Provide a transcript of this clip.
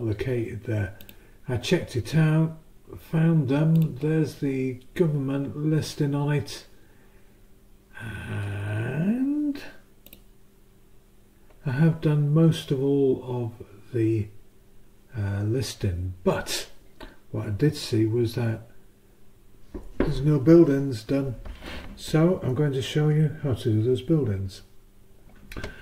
located there. I checked it out, found them, there's the government listing on it, and I have done most of all of the listing, but what I did see was that there's no buildings done, so I'm going to show you how to do those buildings.